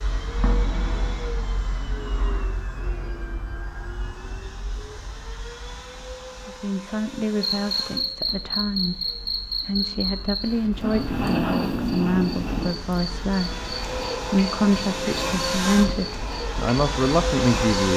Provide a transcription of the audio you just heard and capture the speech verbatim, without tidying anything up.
Being silently rebelled against at the time, and she had doubly enjoyed the dialogues and rambles of her forest life, and the contrast which they presented. I must reluctantly give you